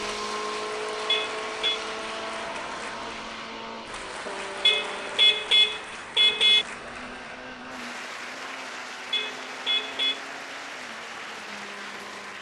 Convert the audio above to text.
(no speech)